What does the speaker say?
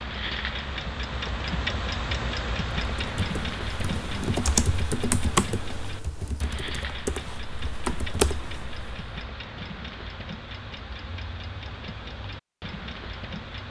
(no speech)